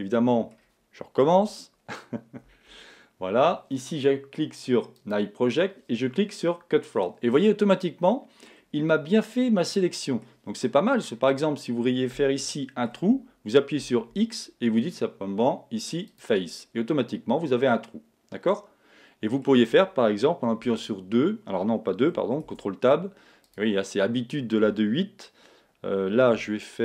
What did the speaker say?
Évidemment, je recommence. Voilà, ici je clique sur Night Project et je clique sur Cut Fraud. Et vous voyez automatiquement, il m'a bien fait ma sélection. Donc c'est pas mal. Par exemple, si vous voudriez faire ici un trou, vous appuyez sur X et vous dites simplement ici Face. Et automatiquement, vous avez un trou. D'accord? Et vous pourriez faire par exemple en appuyant sur 2, alors non pas 2, pardon, CTRL Tab. Oui, c'est habitude de la 2.8. Là, je vais faire